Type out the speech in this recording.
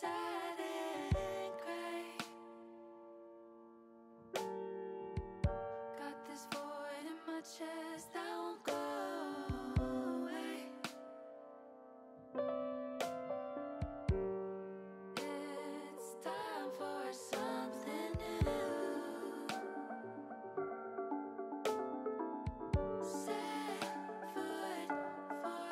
starting gray. Got this void in my chest that won't go away. It's time for something new. Set foot for